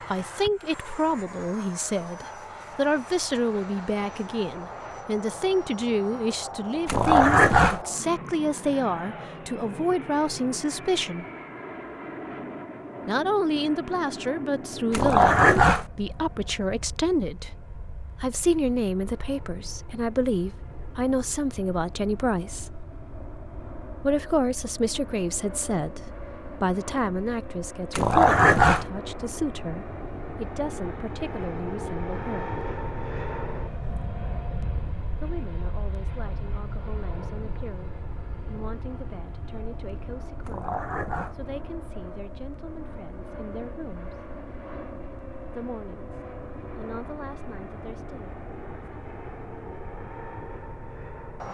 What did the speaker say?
I think it probable, he said, that our visitor will be back again, and the thing to do is to leave things exactly as they are to avoid rousing suspicion. Not only in the blaster, but through the lab. The aperture extended. I've seen your name in the papers, and I believe I know something about Jenny Brice. But of course, as Mr. Graves had said, by the time an actress gets repeatedly touched to suit her, it doesn't particularly resemble her. The women are always lighting alcohol lamps on the bureau and wanting the bed to turn into a cozy corner so they can see their gentlemen friends in their rooms. The mornings, and on the last night of their stay,